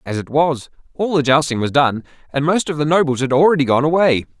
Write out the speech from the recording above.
As it was, all the jousting was done, and most of the nobles had already gone away.